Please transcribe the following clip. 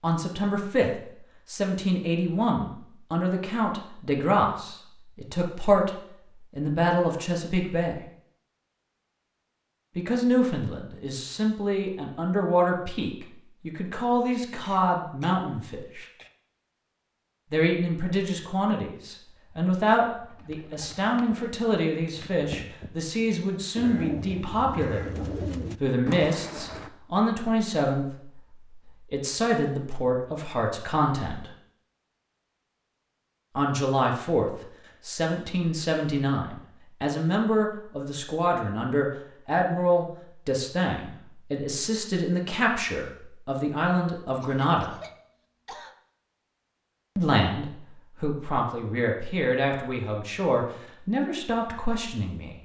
On September 5th, 1781, under the Count de Grasse, it took part in the Battle of Chesapeake Bay. Because Newfoundland is simply an underwater peak, you could call these cod mountain fish. They're eaten in prodigious quantities, and without the astounding fertility of these fish, the seas would soon be depopulated. Through the mists, on the 27th, it sighted the port of Heart's Content. On July 4th, 1779, as a member of the squadron under Admiral d'Estaing, it assisted in the capture of the island of Grenada. Land, who promptly reappeared after we hugged shore, never stopped questioning me.